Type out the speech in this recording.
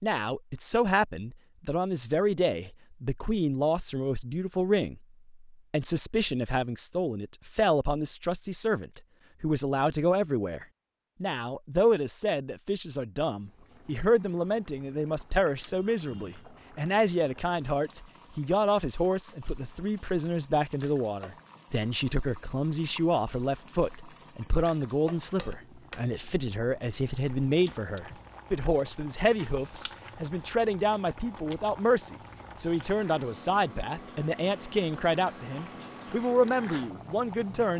Now it so happened that on this very day the Queen lost her most beautiful ring, and suspicion of having stolen it fell upon this trusty servant, who was allowed to go everywhere. Now, though it is said that fishes are dumb, he heard them lamenting that they must perish so miserably, and as he had a kind heart, he got off his horse and put the 3 prisoners back into the water. Then she took her clumsy shoe off her left foot, and put on the golden slipper, and it fitted her as if it had been made for her. The horse with his heavy hoofs has been treading down my people without mercy. So he turned onto a side path, and the Ant King cried out to him, "We will remember you. One good turn